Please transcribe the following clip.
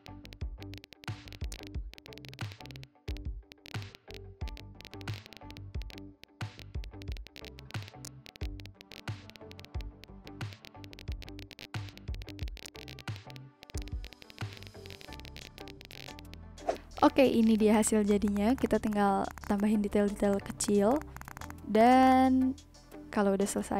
Oke, ini dia hasil jadinya. Kita tinggal tambahin detail-detail kecil. Dan kalau udah selesai,